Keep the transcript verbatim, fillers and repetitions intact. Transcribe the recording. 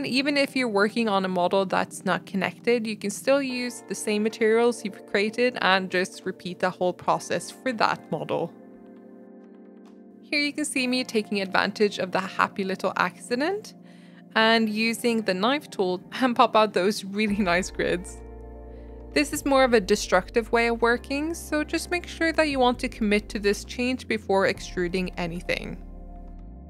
Even if you're working on a model that's not connected, you can still use the same materials you've created and just repeat the whole process for that model. Here you can see me taking advantage of the happy little accident and using the knife tool and pop out those really nice grids. This is more of a destructive way of working, so just make sure that you want to commit to this change before extruding anything.